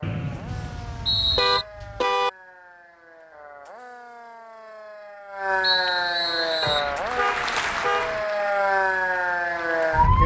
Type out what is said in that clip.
(no speech)